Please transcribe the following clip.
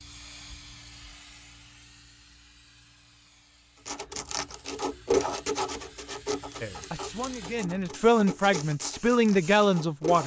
I swung again, and it fell in fragments, spilling the gallons of water.